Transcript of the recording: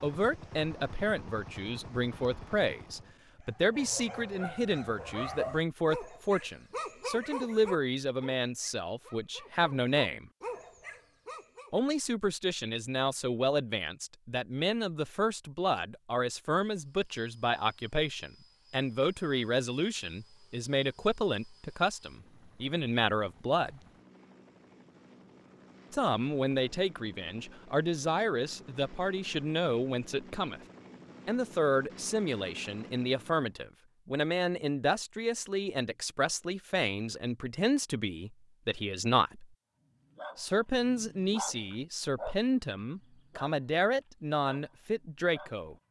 Overt and apparent virtues bring forth praise, but there be secret and hidden virtues that bring forth fortune, certain deliveries of a man's self which have no name. Only superstition is now so well advanced that men of the first blood are as firm as butchers by occupation, and votary resolution is made equivalent to custom, even in matter of blood. Some, when they take revenge, are desirous the party should know whence it cometh. And the third, simulation in the affirmative, when a man industriously and expressly feigns and pretends to be that he is not. Serpens nisi serpentum comederit non fit Draco.